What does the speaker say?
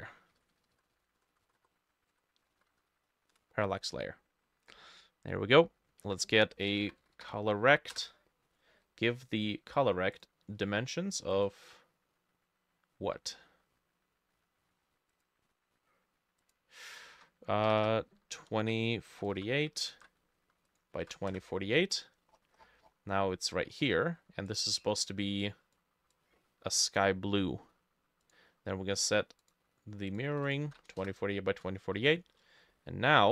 Parallax layer. There we go. Let's get a color rect. Give the color rect dimensions of what? 2048 by 2048. Now it's right here, and this is supposed to be a sky blue. Then we're gonna set the mirroring 2048 by 2048, and now